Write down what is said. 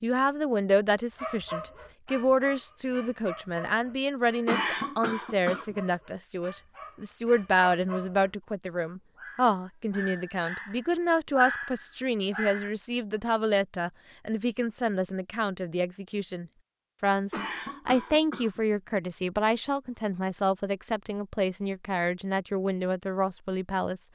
You have the window that is sufficient. Give orders to the coachman, and be in readiness on the stairs to conduct us, Steward." The steward bowed and was about to quit the room. "Ah," continued the count, "be good enough to ask Pastrini if he has received the tavoletta, and if he can send us an account of the execution." "Franz, I thank you for your courtesy, but I shall content myself with accepting a place in your carriage and at your window at the Rospoli Palace.